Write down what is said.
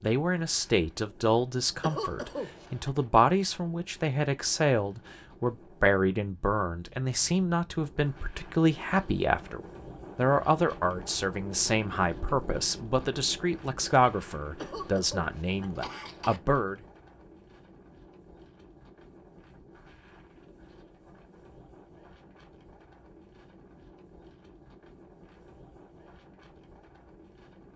They were in a state of dull discomfort until the bodies from which they had exhaled were buried and burned, and they seemed not to have been particularly happy afterward. There are other arts serving the same high purpose, but the discreet lexicographer does not name them. A bird